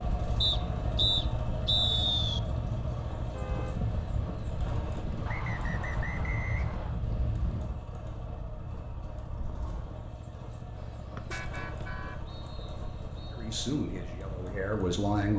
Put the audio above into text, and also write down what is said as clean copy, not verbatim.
Soon his yellow hair was lying